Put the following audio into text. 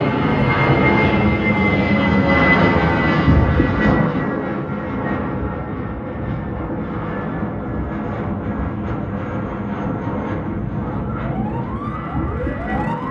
(no speech)